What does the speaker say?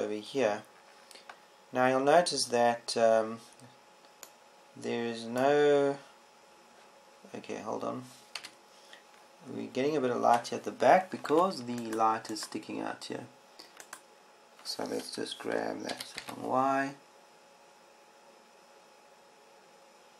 over here. Now you'll notice that there is no... Okay, hold on. We're getting a bit of light here at the back because the light is sticking out here. So let's just grab that on Y.